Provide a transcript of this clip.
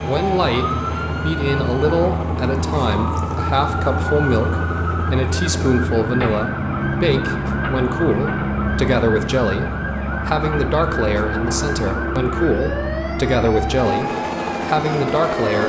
When light, beat in a little at a time a half cupful milk and a teaspoonful vanilla. Bake, when cool, together with jelly, having the dark layer in the center. When cool, together with jelly, having the dark layer